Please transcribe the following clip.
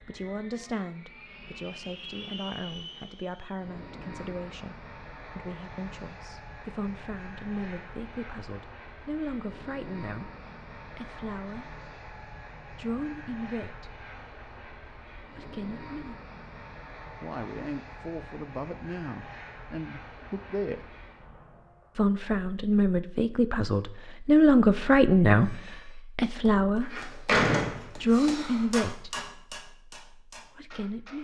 but you will understand that your safety and our own had to be our paramount consideration, and we had no choice. Yvonne frowned and murmured, vaguely puzzled. No longer frightened now. A flower, drawn in red. What can it mean? Why, we ain't 4 foot above it now. And look there. Yvonne frowned and murmured, vaguely puzzled. No longer frightened now. A flower, drawn in red. What can it mean?